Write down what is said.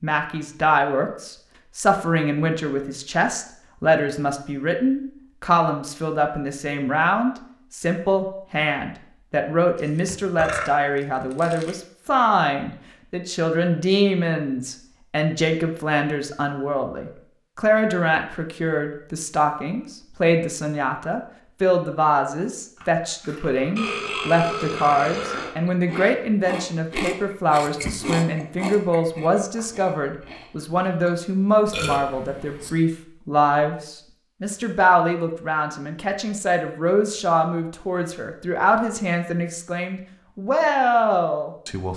Mackey's dye works. Suffering in winter with his chest. Letters must be written. Columns filled up in the same round. Simple hand that wrote in Mr. Lett's diary how the weather was fine, the children demons, and Jacob Flanders unworldly. Clara Durant procured the stockings, played the sonata, filled the vases, fetched the pudding, left the cards, and when the great invention of paper flowers to swim in finger bowls was discovered, was one of those who most marveled at their brief lives. Mr. Bowley looked round him, and catching sight of Rose Shaw moved towards her, threw out his hands, and exclaimed, "Well!"